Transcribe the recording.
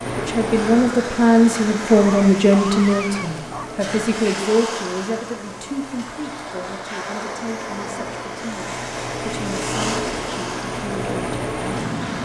which had been one of the plans he had formed on the journey to Milton. Her physical exhaustion was evidently too complete for her to undertake any such fatigue, which he had